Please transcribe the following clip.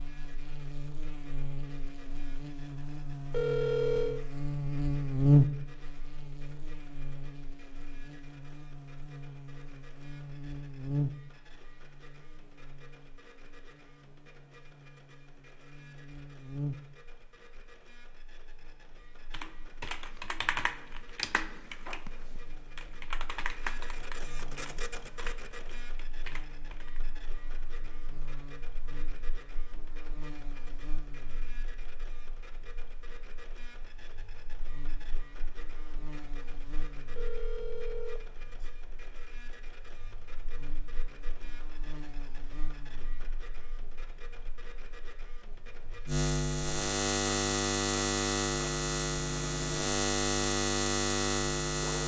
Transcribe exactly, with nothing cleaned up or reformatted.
(no speech)